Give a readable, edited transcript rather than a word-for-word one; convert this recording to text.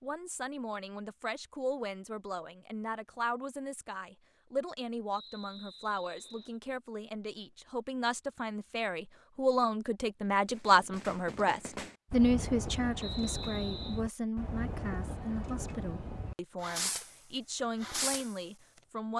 One sunny morning when the fresh, cool winds were blowing and not a cloud was in the sky, little Annie walked among her flowers, looking carefully into each, hoping thus to find the fairy, who alone could take the magic blossom from her breast. The nurse who was charged with Miss Grey was in my class in the hospital. Forms, each showing plainly from what